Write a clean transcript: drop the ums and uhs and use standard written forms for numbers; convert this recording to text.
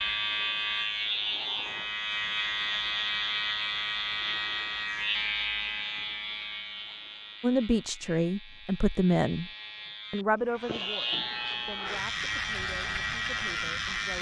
In a beech tree and put them in. And rub it over the wart. Then wrap the potato in a piece of paper and throw